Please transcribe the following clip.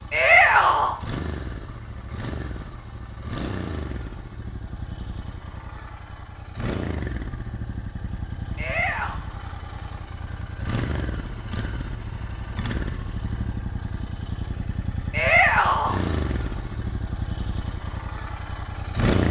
(no speech)